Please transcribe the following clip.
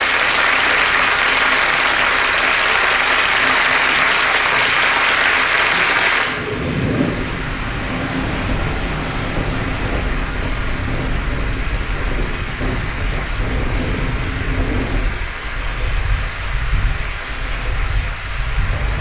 (no speech)